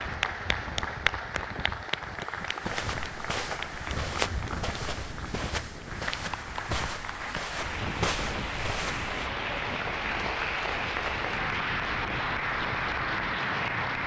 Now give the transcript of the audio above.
(no speech)